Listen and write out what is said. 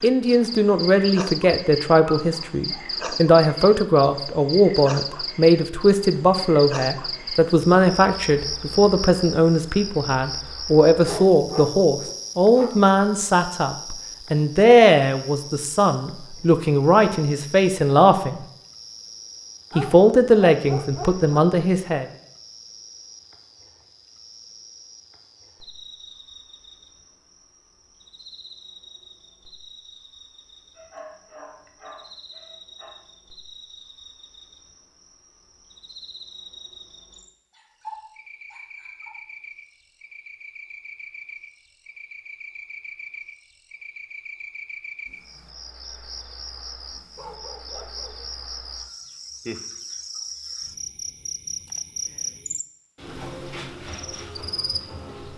Indians do not readily forget their tribal history, and I have photographed a war bonnet made of twisted buffalo hair that was manufactured before the present owner's people had or ever saw the horse. Old Man sat up, and there was the sun looking right in his face and laughing. He folded the leggings and put them under his head.